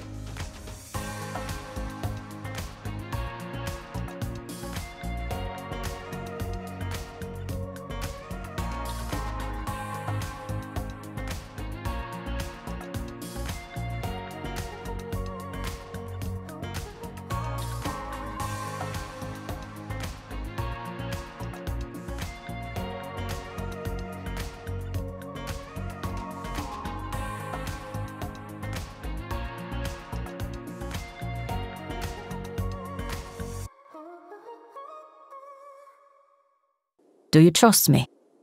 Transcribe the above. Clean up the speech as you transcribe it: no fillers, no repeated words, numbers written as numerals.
Do you trust me?